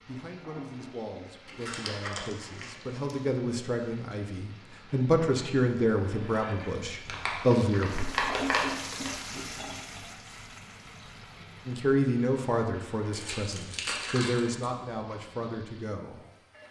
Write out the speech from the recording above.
Behind one of these walls, broken down in places, but held together with straggling ivy, and buttressed here and there with a bramble bush, Belvedere. And carry thee no farther for this present, for there is not now much farther to go.